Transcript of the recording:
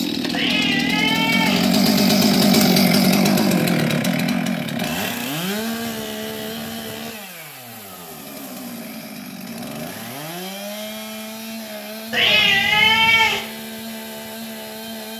(no speech)